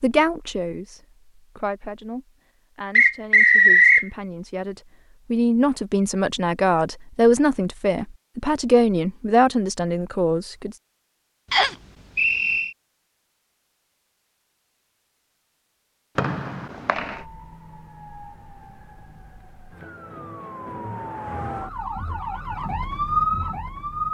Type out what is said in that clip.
"The Gauchos!" cried Paganel, and, turning to his companions, he added, "We need not have been so much on our guard. There was nothing to fear." The Patagonian, without understanding the cause, could